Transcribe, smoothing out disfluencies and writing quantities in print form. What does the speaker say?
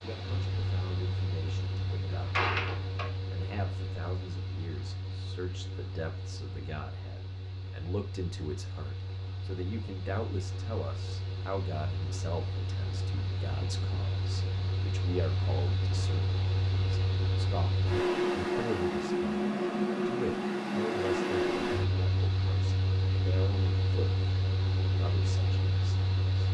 get much profound information with God, and have for thousands of years searched the depths of the Godhead and looked into its heart, so that you can doubtless tell us how God himself attends to God's cause, which we are called to serve. Scoff, and to it, no less than a person, their own foot, and other such